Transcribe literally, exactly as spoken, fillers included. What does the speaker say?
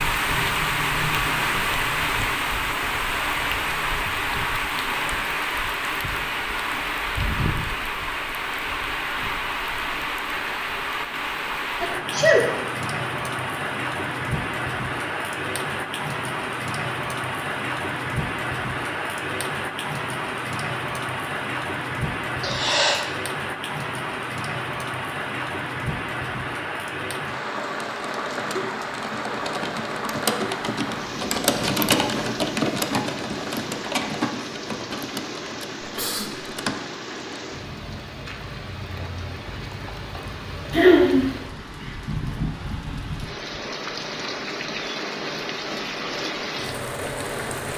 (no speech)